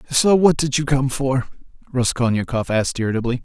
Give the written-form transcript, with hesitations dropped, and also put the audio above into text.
"So what did you come for?" Raskolnikov asked irritably.